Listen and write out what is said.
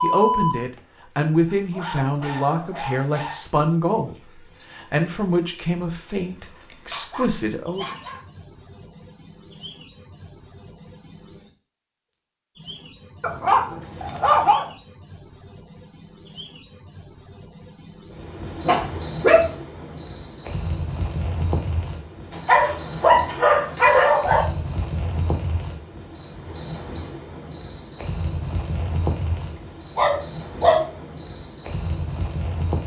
He opened it, and within he found a lock of hair like spun gold, and from which came a faint, exquisite odour.